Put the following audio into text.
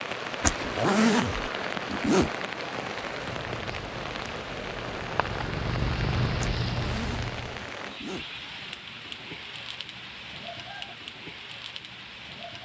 (no speech)